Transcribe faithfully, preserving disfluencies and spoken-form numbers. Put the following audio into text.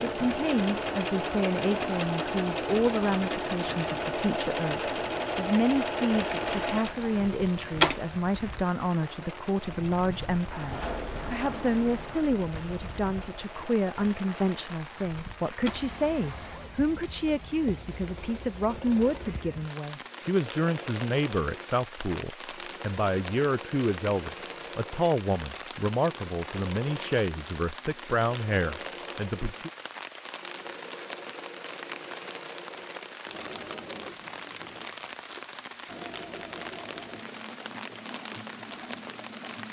It contains, as they say in Acorn, includes all the ramifications of the future Earth, as many seeds of tracassery and intrigue as might have done honor to the court of a large empire. Perhaps only a silly woman would have done such a queer, unconventional thing. What could she say? Whom could she accuse because a piece of rotten wood had given away? She was Durance's neighbor at Southpool, and by a year or two his elder. A tall woman, remarkable for the many shades of her thick brown hair, and the peculiar...